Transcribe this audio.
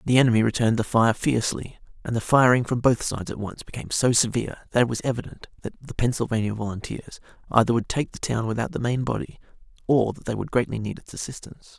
The enemy returned the fire fiercely, and the firing from both sides at once became so severe that it was evident that the Pennsylvania Volunteers either would take the town without the main body, or that they would greatly need its assistance.